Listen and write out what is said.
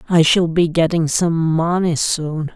I shall be getting some money soon.